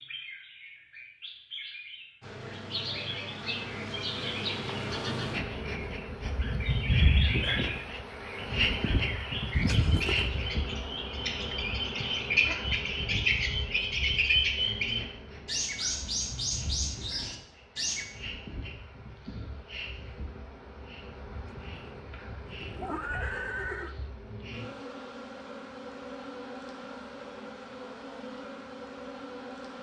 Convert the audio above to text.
(no speech)